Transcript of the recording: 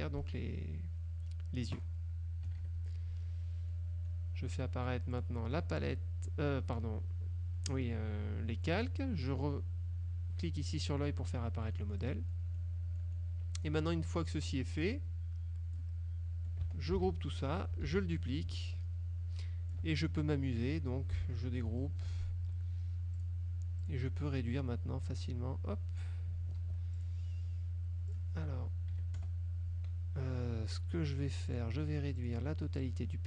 donc les yeux. Je fais apparaître maintenant la palette, les calques. Je clique ici sur l'œil pour faire apparaître le modèle. Et maintenant, une fois que ceci est fait, je groupe tout ça, je le duplique et je peux m'amuser. Donc je dégroupe et je peux réduire maintenant facilement. Hop. Alors, ce que je vais faire, je vais réduire la totalité du